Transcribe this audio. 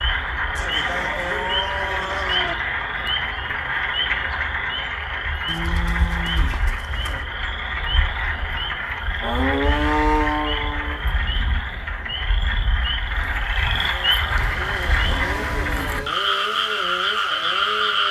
(no speech)